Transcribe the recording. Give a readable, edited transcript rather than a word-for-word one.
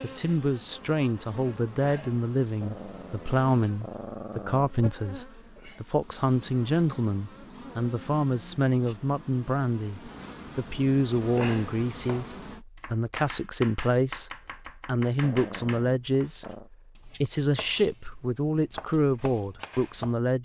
The timbers strain to hold the dead and the living, the ploughmen, the carpenters, the fox-hunting gentlemen, and the farmers smelling of mutton brandy. The pews are worn and greasy, and the cassocks in place, and the hymn books on the ledges. It is a ship with all its crew aboard, books on the ledges.